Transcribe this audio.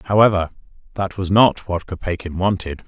However, that was not what Kopeikin wanted.